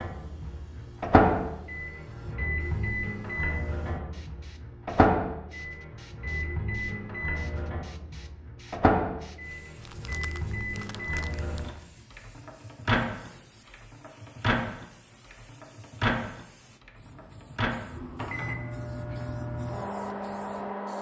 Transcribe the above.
(no speech)